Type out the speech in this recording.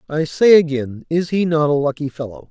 I say again, is he not a lucky fellow?